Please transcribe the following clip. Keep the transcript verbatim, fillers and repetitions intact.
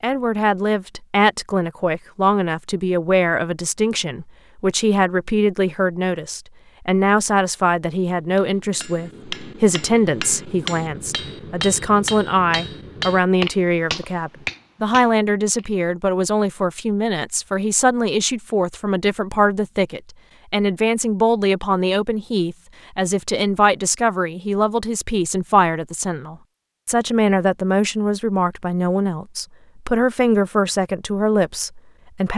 Edward had lived at Glennaquoich long enough to be aware of a distinction which he had repeatedly heard noticed, and now satisfied that he had no interest with his attendants, he glanced a disconsolate eye around the interior of the cabin. The Highlander disappeared, but it was only for a few minutes, for he suddenly issued forth from a different part of the thicket, and advancing boldly upon the open heath, as if to invite discovery, he levelled his piece and fired at the sentinel. In such a manner that the motion was remarked by no one else, put her finger for a second to her lips, and